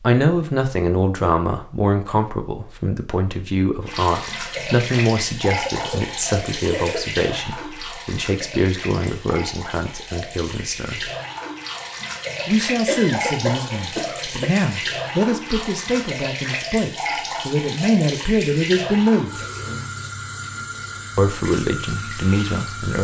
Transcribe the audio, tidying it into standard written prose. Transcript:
I know of nothing in all drama more incomparable from the point of view of art, nothing more suggestive in its subtlety of observation, than Shakespeare's drawing of Rosencrantz and Guildenstern. "We shall see," said the newsman. "But now, let us put this staple back in its place, so that it may not appear that it has been moved." Or for religion, Demeter and